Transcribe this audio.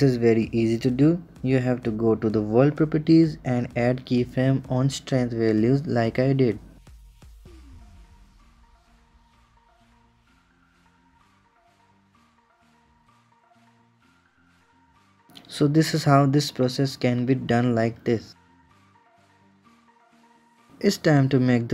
This is very easy to do. You have to go to the world properties and add keyframe on strength values like I did. So this is how this process can be done like this. It's time to make the